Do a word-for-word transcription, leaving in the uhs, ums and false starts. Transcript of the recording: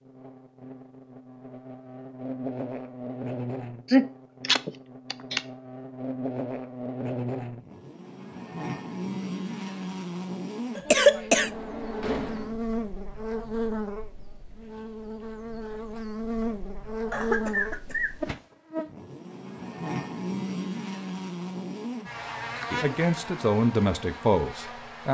Re- Against its own domestic foes.